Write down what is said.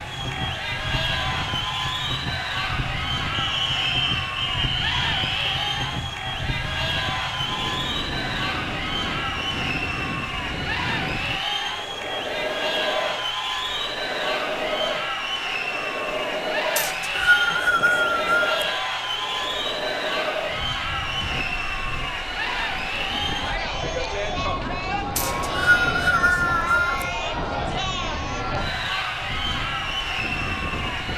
(no speech)